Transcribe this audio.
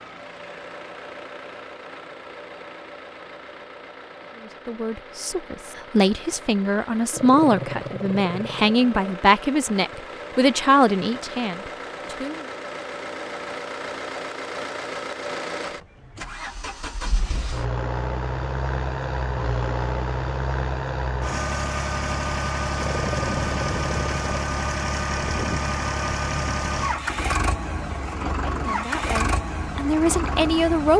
The word Swiss laid his finger on a smaller cut of a man hanging by the back of his neck, with a child in each hand. And there isn't any other road.